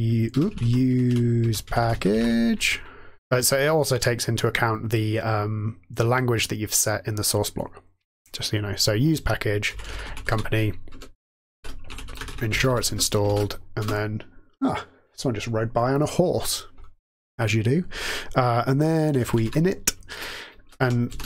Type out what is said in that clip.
use package. So it also takes into account the language that you've set in the source block, just so you know. So use package company, ensure it's installed, and then someone just rode by on a horse, as you do. And then if we init, and